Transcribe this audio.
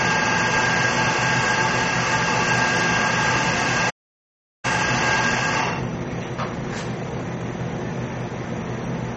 (no speech)